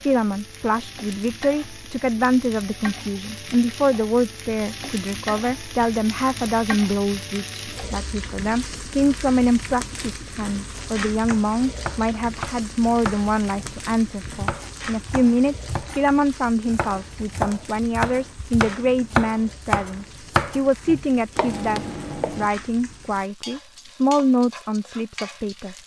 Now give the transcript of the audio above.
Philemon, flushed with victory, took advantage of the confusion, and before the world's fair could recover, dealt them 6 blows which, luckily for them, came from an unpracticed hand, or the young monk might have had more than one life to answer for. In a few minutes, Philemon found himself, with some 20 others, in the great man's presence. He was sitting at his desk, writing, quietly, small notes on slips of paper.